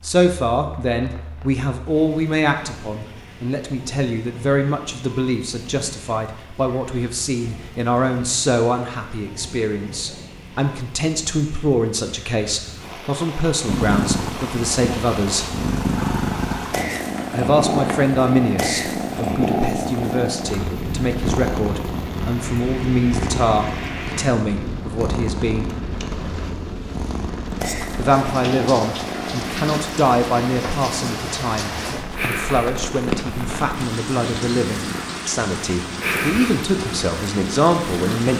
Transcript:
So far, then, we have all we may act upon, and let me tell you that very much of the beliefs are justified by what we have seen in our own so unhappy experience. I am content to implore in such a case, not on personal grounds, but for the sake of others. I have asked my friend Arminius of Budapest University to make his record, and from all the means that are, to tell me of what he has been. The vampire live on, and cannot die by mere passing of the time, and flourish when it even fatten on the blood of the living. Sanity. He even took himself as an example when he mentioned